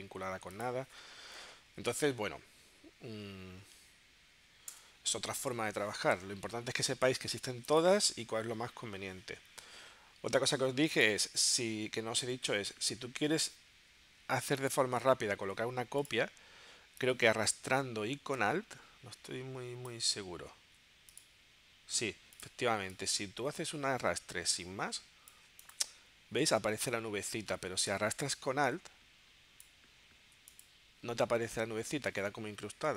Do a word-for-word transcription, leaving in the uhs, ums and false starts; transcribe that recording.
vinculada con nada. Entonces, bueno, mmm, es otra forma de trabajar. Lo importante es que sepáis que existen todas y cuál es lo más conveniente. Otra cosa que os dije es, si, que no os he dicho es, si tú quieres hacer de forma rápida, colocar una copia, creo que arrastrando y con Alt, no estoy muy, muy seguro. Sí, efectivamente, si tú haces un arrastre sin más, ¿veis? Aparece la nubecita, pero si arrastras con Alt, no te aparece la nubecita, queda como incrustada.